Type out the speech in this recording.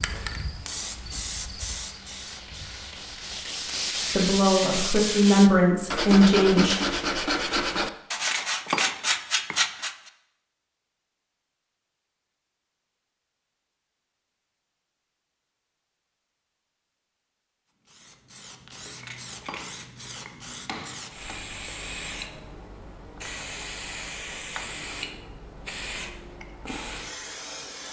The blow of quick remembrance and change.